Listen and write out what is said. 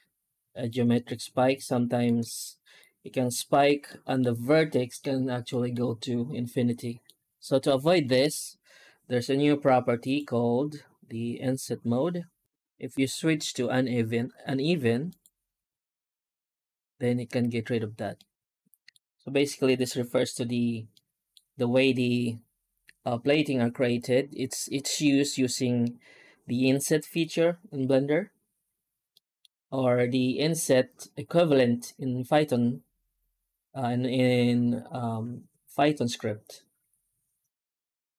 a geometric spike. Sometimes it can spike and the vertex can actually go to infinity. So to avoid this, there's a new property called the inset mode. If you switch to uneven, then it can get rid of that. So basically this refers to the way the plating are created. It's used using the inset feature in Blender, or the inset equivalent in Python, Python script.